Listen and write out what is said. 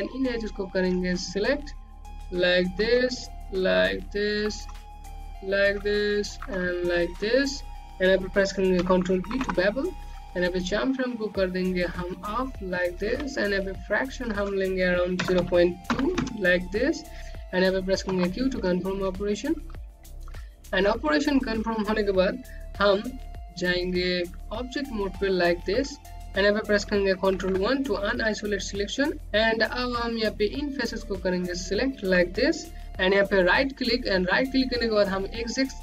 image उसको करेंगे select like this and like this and यहाँ पे प्रेस करेंगे Ctrl P to label and यहाँ पे चामफ्रेम को कर देंगे हम ऑफ लाइक दिस एंड यहाँ पे फ्रैक्शन हम लेंगे अराउंड 0.2 लाइक दिस एंड यहाँ पे प्रेस करेंगे Q to confirm operation and operation confirm होने के बाद हम जाएंगे ऑब्जेक्ट मोड पे लाइक दिस एंड यहाँ पे प्रेस करेंगे Ctrl 1 टू अनआइसोलेट सिलेक्शन एंड अब हम यहाँ पे इन फेसेस को करेंगे सिलेक्ट लाइक दिस एंड यहाँ पे राइट क्लिक करने के बाद हम एग्जिट